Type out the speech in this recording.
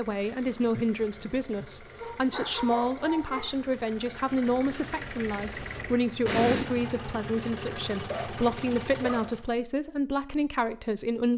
way and is no hindrance to business. And such small, unimpassioned revenges have an enormous effect on life, running through all degrees of pleasant infliction, blocking the fit men out of places and blackening characters in